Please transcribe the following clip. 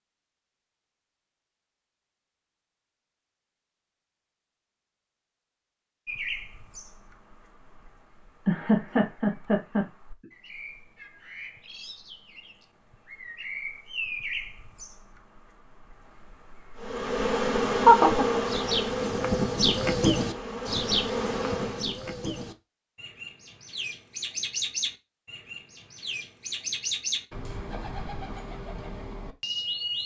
(no speech)